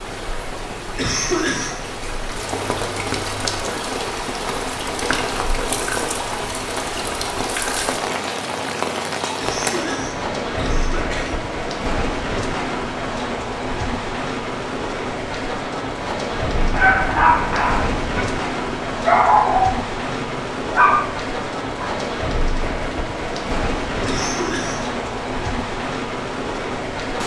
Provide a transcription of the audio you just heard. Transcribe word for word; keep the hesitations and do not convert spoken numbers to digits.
(no speech)